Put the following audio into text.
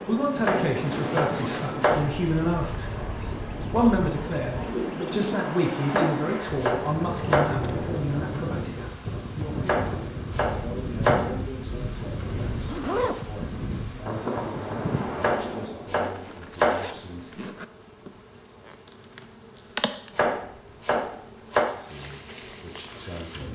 We once had occasion to refer to these facts in a human analysis class. One member declared that just that week he had seen a very tall, unmuscular man performing an acrobatic act above the office building. Well, yeah, I've been doing some acrobatics before. I was able to catch a French kiss ball with the Gypsies. See, which sounds like